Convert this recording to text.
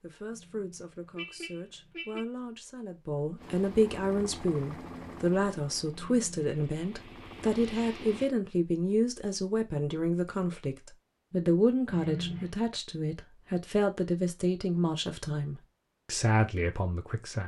The first fruits of Lecoq's search were a large salad bowl and a big iron spoon, the latter so twisted and bent that it had evidently been used as a weapon during the conflict, but the wooden cottage attached to it had felt the devastating march of time. Sadly upon the quicksand.